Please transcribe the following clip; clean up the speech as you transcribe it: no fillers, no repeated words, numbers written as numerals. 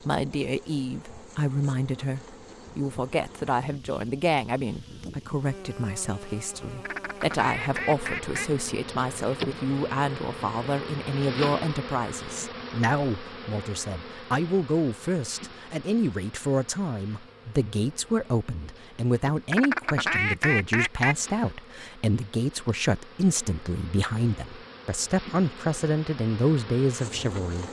My dear Eve, I reminded her. You forget that I have joined the gang. I corrected myself hastily. That I have offered to associate myself with you and your father in any of your enterprises. Now, Walter said, I will go first, at any rate for a time. The gates were opened, and without any question the villagers passed out, and the gates were shut instantly behind them. A step unprecedented in those days of chivalry.